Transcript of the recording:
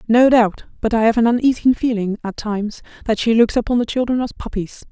No doubt, but I have an uneasy feeling, at times, that she looks upon the children as puppies.